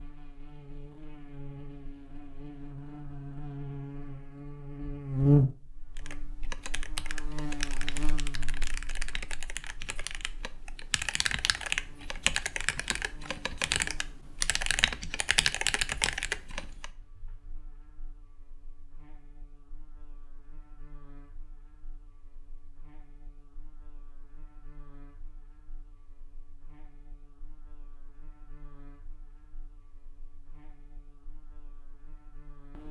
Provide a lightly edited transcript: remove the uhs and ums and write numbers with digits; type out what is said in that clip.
(no speech)